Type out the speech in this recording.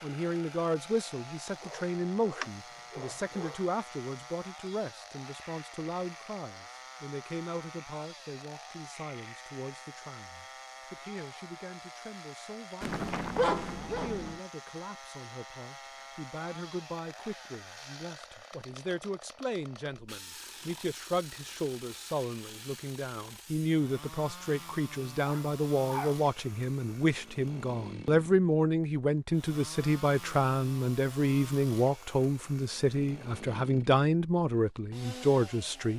On hearing the guard's whistle, he set the train in motion, and a second or two afterwards brought it to rest in response to loud cries. When they came out of the park, they walked in silence towards the tram. But here she began to tremble so violently, fearing another collapse on her part, he bade her goodbye quickly and left her. "What is there to explain, gentlemen?" Mitya shrugged his shoulders sullenly, looking down. He knew that the prostrate creatures down by the wall were watching him and wished him gone. Every morning he went into the city by tram, and every evening walked home from the city after having dined moderately in George's Street.